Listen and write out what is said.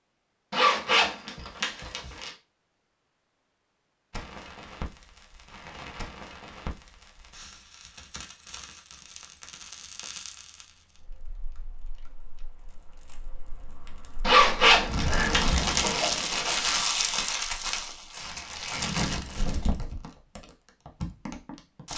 (no speech)